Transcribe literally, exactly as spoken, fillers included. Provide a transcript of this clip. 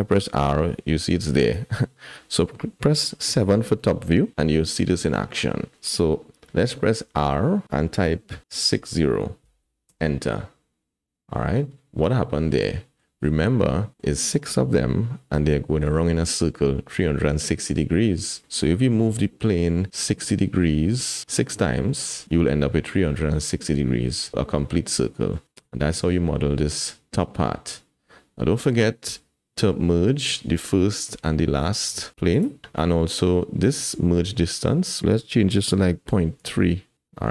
I press R, you see it's there. So press seven for top view and you'll see this in action. So let's press R and type six zero, enter. All right, what happened there? Remember, it's six of them and they're going around in a circle three hundred sixty degrees. So if you move the plane sixty degrees six times, you will end up with three hundred sixty degrees, a complete circle. And that's how you model this top part. Now don't forget to merge the first and the last plane, and also this merge distance, let's change this to like zero point three. All